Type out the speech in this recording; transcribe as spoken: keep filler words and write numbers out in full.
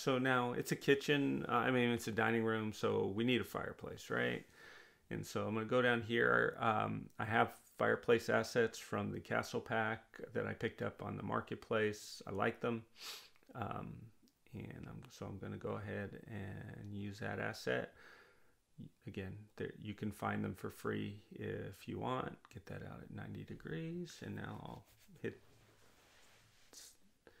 So now it's a kitchen. Uh, I mean, it's a dining room, so we need a fireplace, right? And so I'm going to go down here. Um, I have fireplace assets from the Castle Pack that I picked up on the marketplace. I like them. Um, and I'm, so I'm going to go ahead and use that asset. Again, there, you can find them for free if you want. Get that out at ninety degrees. And now I'll hit